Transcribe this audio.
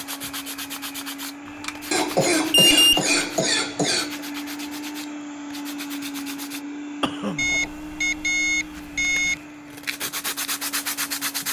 (no speech)